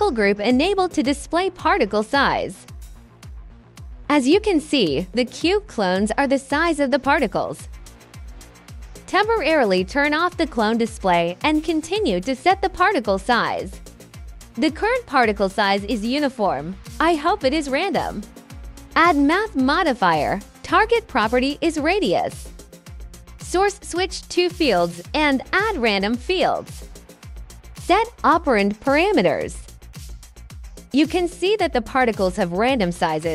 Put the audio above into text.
group enabled to display particle size. As you can see, the Q clones are the size of the particles. Temporarily turn off the clone display and continue to set the particle size. The current particle size is uniform. I hope it is random. Add math modifier. Target property is radius. Source switch 2 fields and add random fields. Set operand parameters. You can see that the particles have random sizes.